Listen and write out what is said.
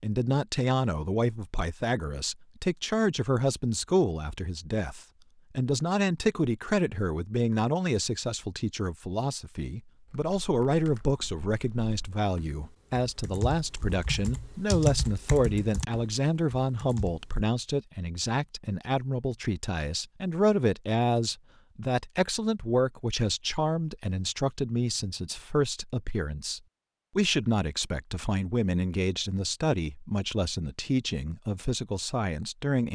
And did not Theano, the wife of Pythagoras, take charge of her husband's school after his death? And does not antiquity credit her with being not only a successful teacher of philosophy, but also a writer of books of recognized value? As to the last production, no less an authority than Alexander von Humboldt pronounced it an exact and admirable treatise, and wrote of it as that excellent work which has charmed and instructed me since its first appearance. We should not expect to find women engaged in the study, much less in the teaching, of physical science during